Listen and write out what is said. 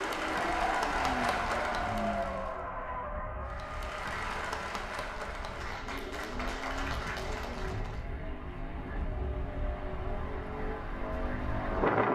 (no speech)